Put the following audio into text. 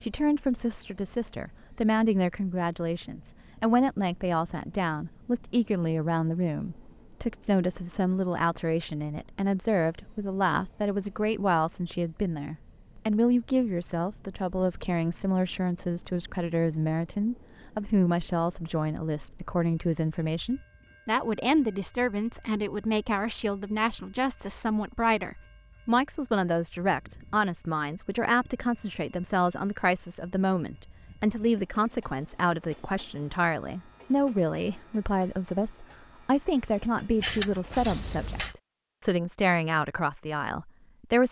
She turned from sister to sister, demanding their congratulations, and when at length they all sat down, looked eagerly around the room, took notice of some little alteration in it, and observed, with a laugh, that it was a great while since she had been there. "And will you give yourself the trouble of carrying similar assurances to his creditors in Meryton, of whom I shall subjoin a list according to his information?" "That would end the disturbance, and it would make our shield of national justice somewhat brighter." Mike's was one of those direct, honest minds which are apt to concentrate themselves on the crisis of the moment, and to leave the consequence out of the question entirely. "No, really," replied Elizabeth, "I think there cannot be too little said on the subject," sitting staring out across the aisle. There was